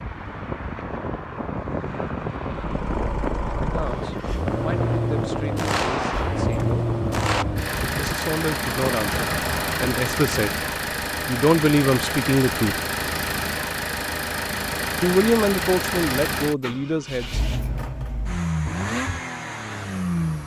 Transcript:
Might demonstrate this scene though. This is always the broad answer. And Esther said, "You don't believe I'm speaking the truth." King William and the coachman let go the leaders' heads